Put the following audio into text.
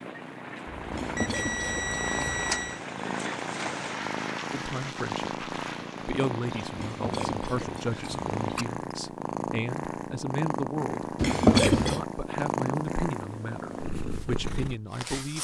Old-time friendship. But young ladies are not always impartial judges of their own feelings. And, as a man of the world, I cannot but have my own opinion on the matter, which opinion I believe